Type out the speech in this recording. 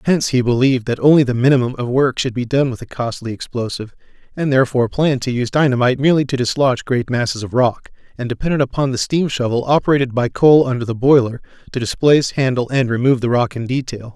Hence, he believed that only the minimum of work should be done with a costly explosive, and therefore planned to use dynamite merely to dislodge great masses of rock, and depended upon the steam shovel operated by coal under the boiler to displace, handle, and remove the rock in detail.